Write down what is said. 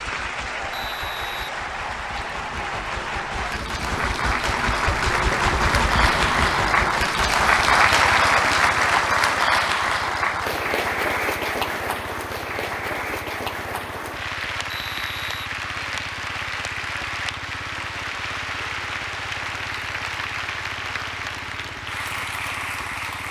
(no speech)